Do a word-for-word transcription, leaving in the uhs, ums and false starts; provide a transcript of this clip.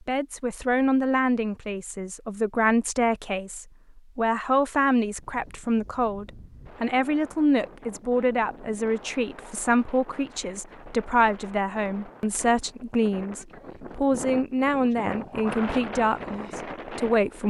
Beds were thrown on the landing places of the grand staircase, where whole families crept from the cold, and every little nook is boarded up as a retreat for some poor creatures deprived of their home. Uncertain gleams, pausing now and then in complete darkness to wait for